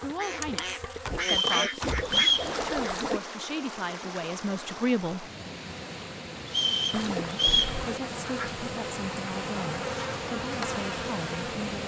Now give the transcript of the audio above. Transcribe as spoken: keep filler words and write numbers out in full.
Your Highness, said Fox, though of course the shady side of the way is most agreeable. Mm. Was that sweet to pick up something all wrong? The boss may have called and